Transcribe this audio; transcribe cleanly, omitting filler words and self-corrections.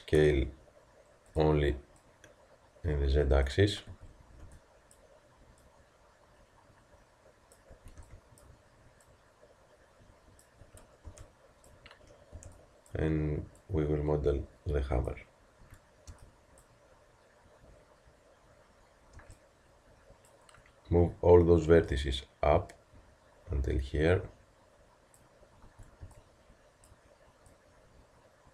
scale only in the z-axis. And we will model the hammer. Move all those vertices up until here.